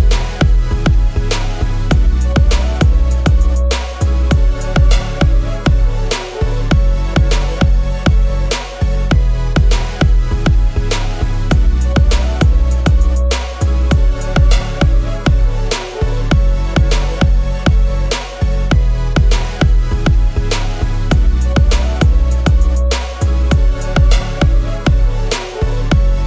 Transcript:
(no speech)